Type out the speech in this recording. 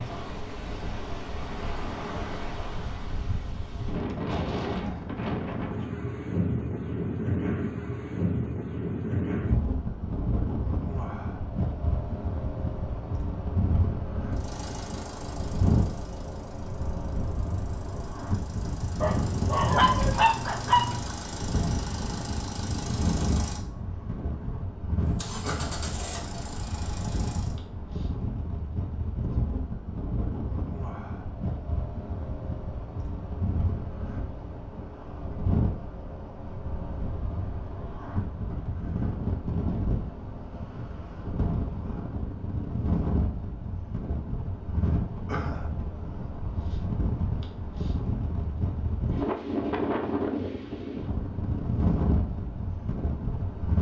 (no speech)